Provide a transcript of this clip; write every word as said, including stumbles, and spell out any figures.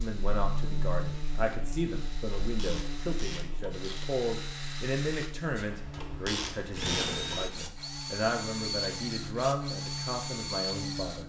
and went off to the garden. I could see them from the window tilting at each other with poles in a mimic tournament, great touches of lightning. And I remember that I beat a drum at the coffin of my own father.